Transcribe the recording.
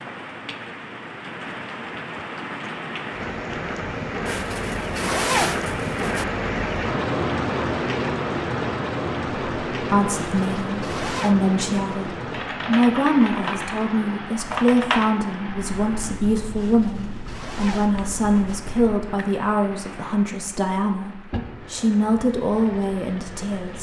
answered Mary, and then she added, "My grandmother has told me that this clear fountain was once a beautiful woman, and when her son was killed by the arrows of the huntress Diana, she melted all away into tears.